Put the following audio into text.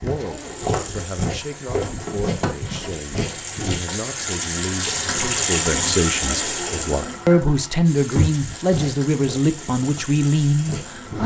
Moreover, for having shaken off before the exchange, we have not taken leave of the faithful vexations of life. Herb whose tender green pledges the river's lip on which we lean,